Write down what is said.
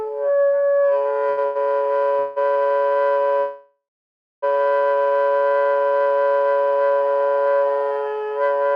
(no speech)